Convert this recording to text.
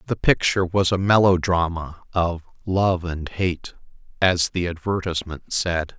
The picture was a melodrama of love and hate, as the advertisement said.